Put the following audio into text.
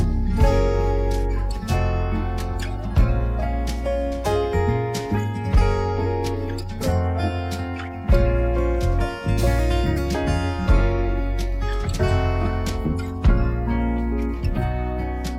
(no speech)